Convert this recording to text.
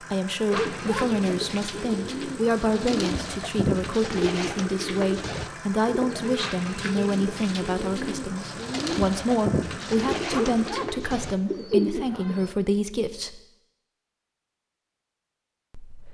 I am sure the foreigners must think we are barbarians to treat our court ladies in this way, and I don't wish them to know anything about our customs. Once more, we have to bend to custom in thanking her for these gifts.